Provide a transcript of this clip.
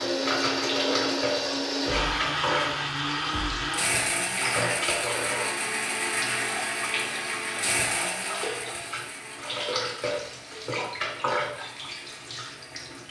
(no speech)